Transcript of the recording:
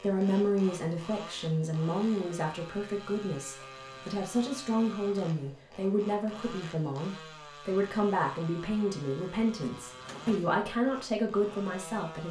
There are memories and affections and longings after perfect goodness that have such a strong hold on me, they would never quit me for long. They would come back and be pain to me, repentance. I cannot take a good for myself that